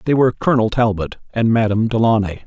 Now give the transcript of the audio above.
They were Colonel Talbot and Madame Delaunay.